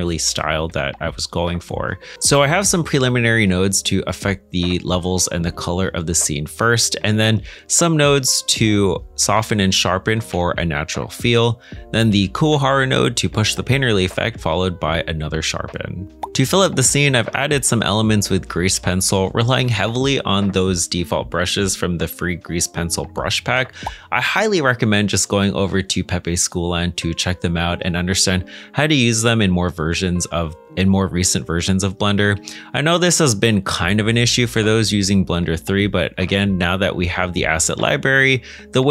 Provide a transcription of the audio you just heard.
style that I was going for. So I have some preliminary nodes to affect the levels and the color of the scene first, and then some nodes to soften and sharpen for a natural feel, then the Kuwahara node to push the painterly effect, followed by another sharpen. To fill up the scene, I've added some elements with Grease Pencil, relying heavily on those default brushes from the free Grease Pencil brush pack. I highly recommend just going over to Pepe Schooland to check them out and understand how to use them in more recent versions of Blender. I know this has been kind of an issue for those using Blender 3, but again, now that we have the asset library, the way